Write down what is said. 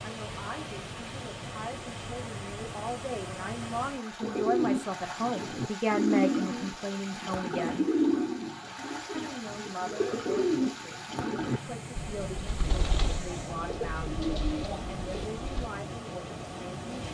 I know I do. People with tired and children nearly all day when I'm longing to enjoy myself at home, began Meg in a complaining tone again. Mother, quick to feel the influence of his long mouth, and later in life,